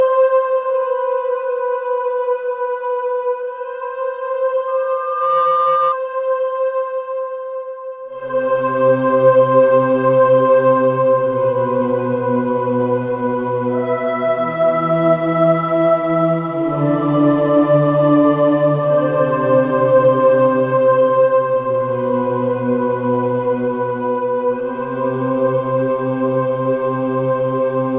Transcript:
(no speech)